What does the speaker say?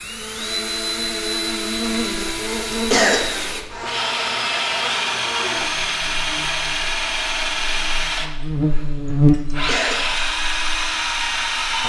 (no speech)